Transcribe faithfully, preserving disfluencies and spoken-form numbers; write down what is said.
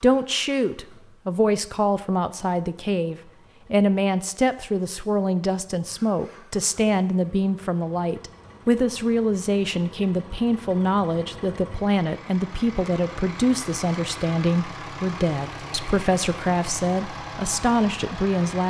"Don't shoot!" a voice called from outside the cave, and a man stepped through the swirling dust and smoke to stand in the beam from the light. With this realization came the painful knowledge that the planet and the people that had produced this understanding were dead. Professor Kraft said, astonished at Brienne's lack